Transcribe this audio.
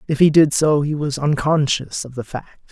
If he did so, he was unconscious of the fact.